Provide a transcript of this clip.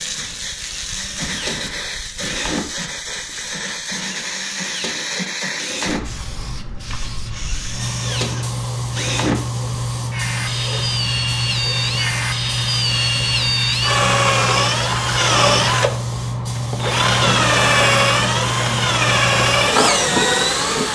(no speech)